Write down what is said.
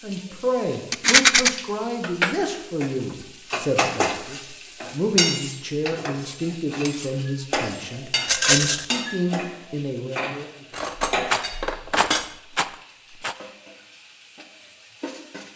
"And pray, who prescribed this for you?" said the doctor, moving his chair instinctively from his patient, and speaking in a rather